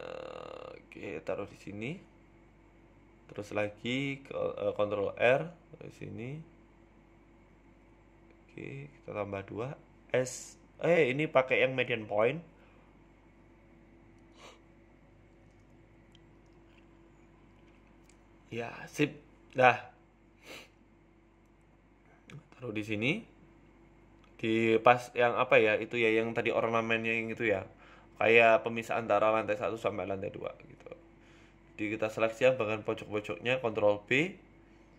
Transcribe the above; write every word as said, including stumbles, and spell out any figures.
Oke, taruh di sini. Terus lagi Ctrl R di sini. Oke, kita tambah dua. S eh ini pakai yang median point. Ya, sip. Dah. Taruh di sini. Di pas yang apa ya? Itu ya yang tadi ornamennya yang itu ya. Kayak pemisah antara lantai satu sampai lantai dua gitu. Jadi kita seleksi yang bagian pojok-pojoknya, Ctrl B.